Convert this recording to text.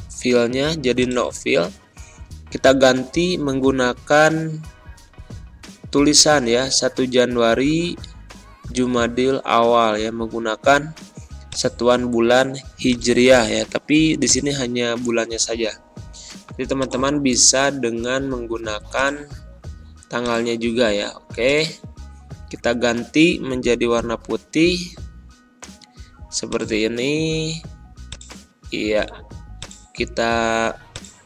fill-nya jadi no fill. Kita ganti menggunakan tulisan ya, 1 Januari Jumadil Awal ya, menggunakan satuan bulan Hijriah ya, tapi di sini hanya bulannya saja. Jadi teman-teman bisa dengan menggunakan tanggalnya juga ya. Oke, kita ganti menjadi warna putih seperti ini. Iya, kita